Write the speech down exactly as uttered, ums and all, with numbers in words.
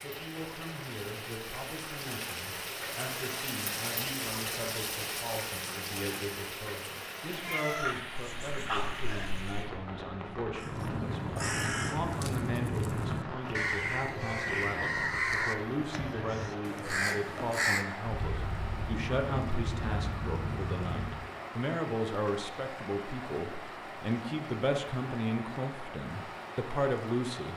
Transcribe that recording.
But you will come here with obvious emotion after seeing how you on the subject of politics would be at your disposal. This relative prophetically putting Magdalene's unfortunate clock on the mantelpiece pointed to half past eleven before Lucy the Resolute permitted Falkland the Helpless to shut out his task book for the night. The Marrables are respectable people and keep the best company in Cloughton. The part of Lucy,